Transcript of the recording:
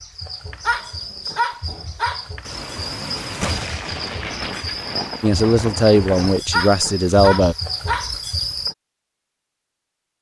There's a little table on which he rested his elbow.